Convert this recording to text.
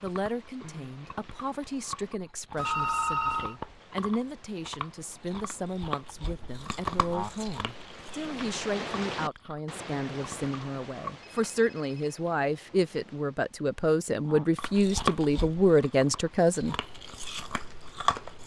The letter contained a poverty-stricken expression of sympathy and an invitation to spend the summer months with them at her old home. Still, he shrank from the outcry and scandal of sending her away. For certainly his wife, if it were but to oppose him, would refuse to believe a word against her cousin.